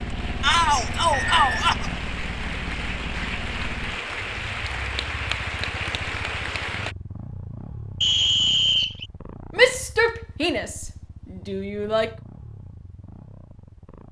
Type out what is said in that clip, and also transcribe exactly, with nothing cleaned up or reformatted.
Ow! Ow! Ow! Ow! Mister Penis, do you like